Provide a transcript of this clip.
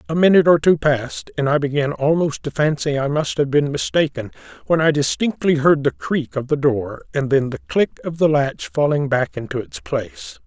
A minute or two passed, and I began almost to fancy I must have been mistaken, when I distinctly heard the creak of the door, and then the click of the latch falling back into its place.